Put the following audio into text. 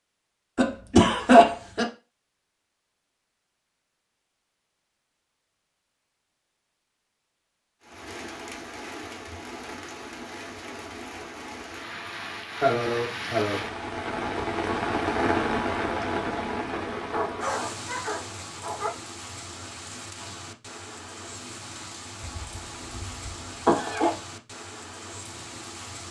Hello, hello.